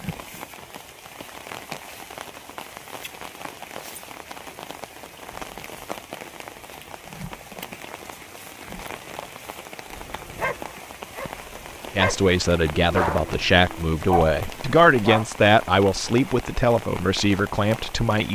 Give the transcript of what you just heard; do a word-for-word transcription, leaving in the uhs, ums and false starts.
Castaways that had gathered about the shack moved away. To guard against that, I will sleep with the telephone receiver clamped to my